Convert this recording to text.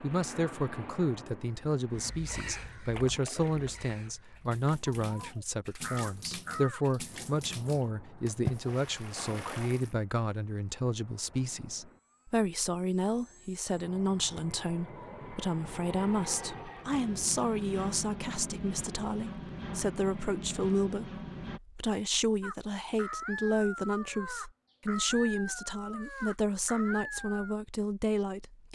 We must therefore conclude that the intelligible species, by which our soul understands, are not derived from separate forms. Therefore, much more is the intellectual soul created by God under intelligible species. "Very sorry, Nell," he said in a nonchalant tone, "but I'm afraid I must." "I am sorry you are sarcastic, Mr. Tarling," said the reproachful Milburn, "but I assure you that I hate and loathe an untruth. I can assure you, Mr. Tarling, that there are some nights when I work till daylight,